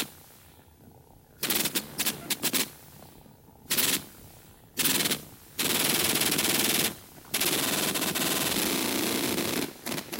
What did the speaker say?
(no speech)